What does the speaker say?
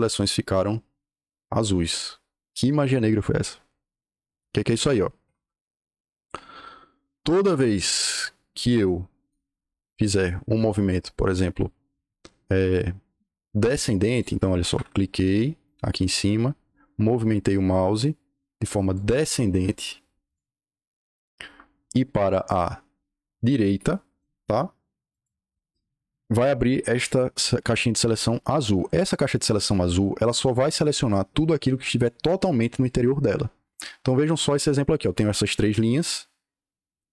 seleções ficaram azuis. Que magia negra foi essa? O que é isso aí, ó? Toda vez que eu fizer um movimento, por exemplo, descendente, então olha só, cliquei aqui em cima, movimentei o mouse de forma descendente e para a direita, tá? Vai abrir esta caixinha de seleção azul. Essa caixa de seleção azul, ela só vai selecionar tudo aquilo que estiver totalmente no interior dela. Então vejam só esse exemplo aqui, eu tenho essas 3 linhas